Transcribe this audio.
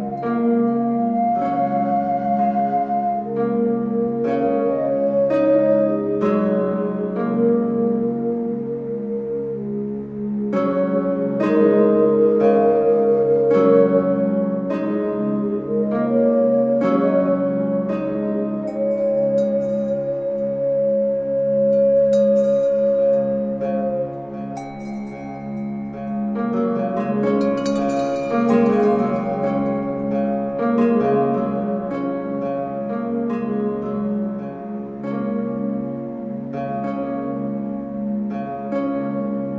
(no speech)